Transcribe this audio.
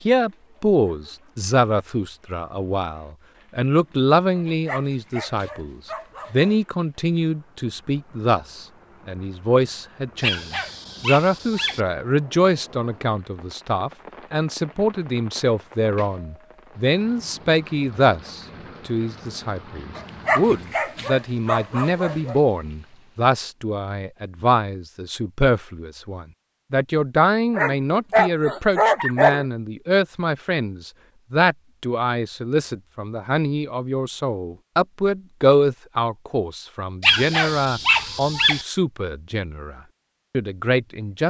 Here paused Zarathustra a while, and looked lovingly on his disciples. Then he continued to speak thus, and his voice had changed. Zarathustra rejoiced on account of the staff, and supported himself thereon. Then spake he thus to his disciples: Would that he might never be born! Thus do I advise the superfluous one. That your dying may not be a reproach to man and the earth, my friends, that do I solicit from the honey of your soul. Upward goeth our course from genera onto super genera. Should a great injustice